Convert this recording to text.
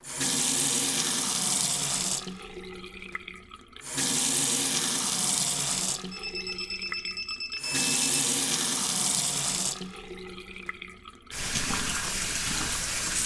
(no speech)